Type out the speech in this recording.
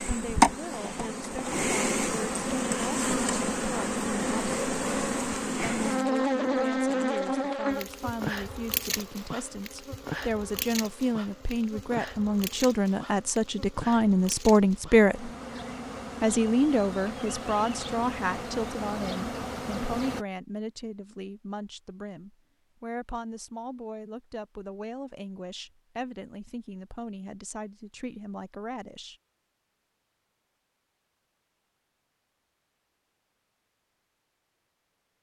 and they will expect finally refused to be contestants. There was a general feeling of pained regret among the children at such a decline in the sporting spirit. As he leaned over, his broad straw hat tilted on end, and Pony Grant meditatively munched the brim, whereupon the small boy looked up with a wail of anguish, evidently thinking the pony had decided to treat him like a radish.